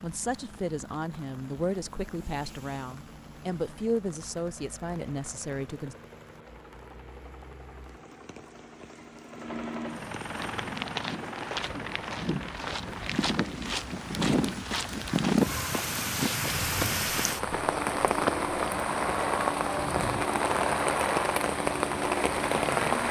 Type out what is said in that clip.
When such a fit is on him, the word is quickly passed around, and but few of his associates find it necessary to